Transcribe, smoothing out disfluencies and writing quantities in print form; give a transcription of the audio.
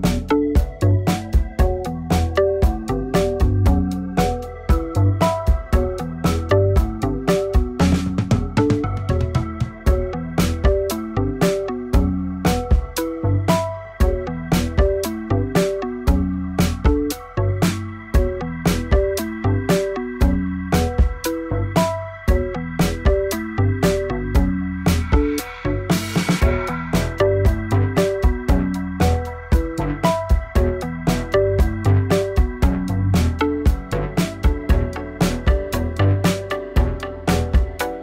(no speech)